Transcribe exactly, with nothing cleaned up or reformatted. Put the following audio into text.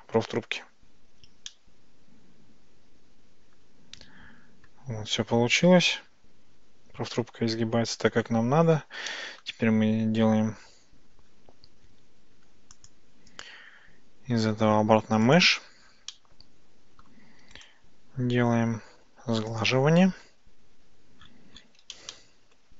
Вопрос трубки. Вот, все получилось. Профтрубка изгибается так, как нам надо. Теперь мы делаем из этого обратно меш. Делаем сглаживание.